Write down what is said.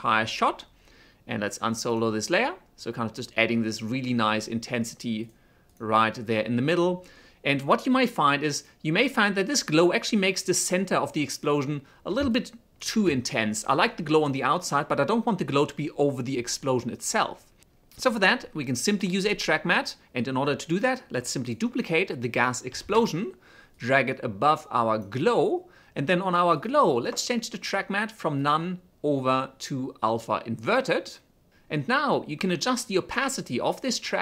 higher shot. And let's unsolo this layer. So kind of just adding this really nice intensity right there in the middle. And what you might find is, you may find that this glow actually makes the center of the explosion a little bit too intense. I like the glow on the outside, but I don't want the glow to be over the explosion itself. So for that, we can simply use a track matte. And in order to do that, let's simply duplicate the gas explosion, drag it above our glow. And then on our glow, let's change the track matte from none over to alpha inverted. And now you can adjust the opacity of this track